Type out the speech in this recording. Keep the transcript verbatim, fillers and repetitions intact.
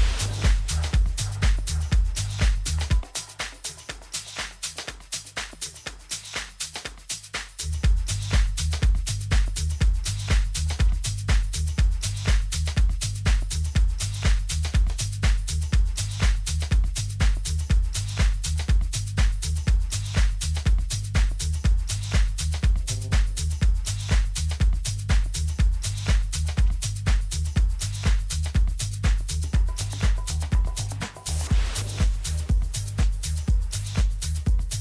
(no speech)